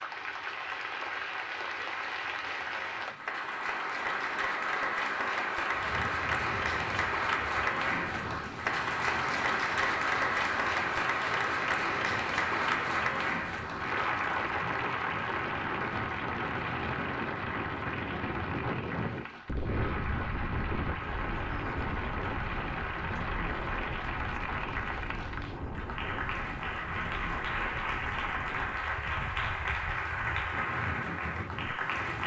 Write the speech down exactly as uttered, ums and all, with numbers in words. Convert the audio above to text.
(no speech)